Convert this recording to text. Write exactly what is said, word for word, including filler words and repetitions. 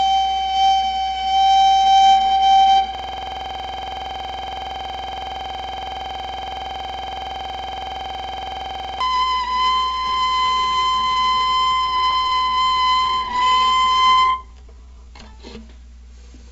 (no speech)